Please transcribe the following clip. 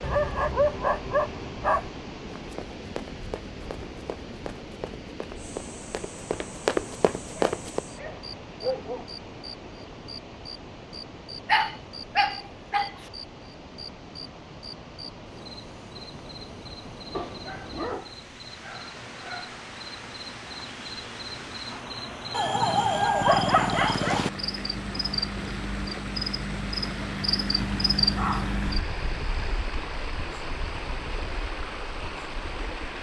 (no speech)